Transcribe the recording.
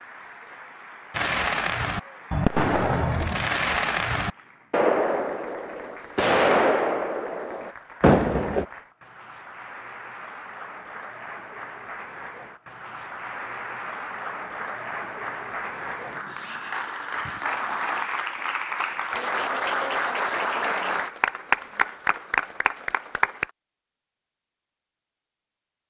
(no speech)